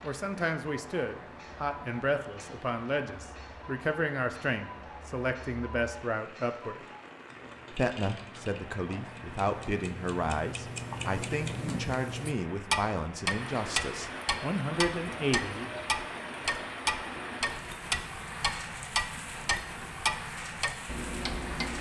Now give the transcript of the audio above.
Or sometimes we stood, hot and breathless, upon ledges, recovering our strength, selecting the best route upward. Fetnah, said the Caliph, without bidding her rise, I think you charge me with violence and injustice. 180.